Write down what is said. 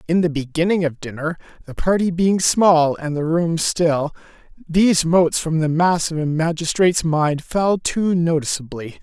In the beginning of dinner, the party being small and the room still, these motes from the massive magistrate's mind fell too noticeably.